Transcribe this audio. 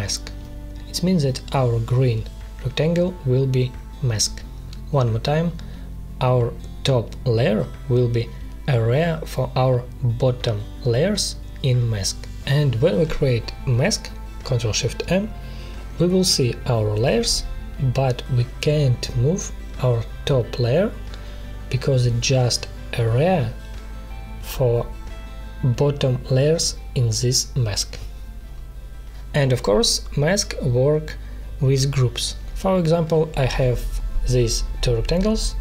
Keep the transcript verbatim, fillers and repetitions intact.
mask. It means that our green rectangle will be mask. One more time, our top layer will be area for our bottom layers in mask. And when we create mask, control shift M, we will see our layers, but we can't move our top layer because it's just area for bottom layers in this mask. And of course, mask work with groups. For example, I have these two rectangles